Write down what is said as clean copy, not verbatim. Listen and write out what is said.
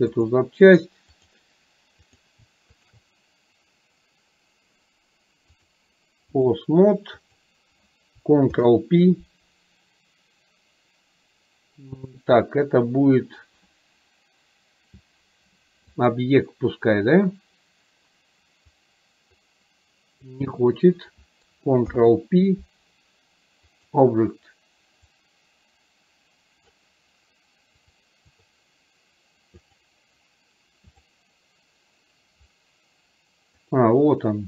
эту запчасть. POS-MOD, Ctrl-P. Так, это будет объект, пускай, да? Не хочет. Ctrl-P, Object. Вот он.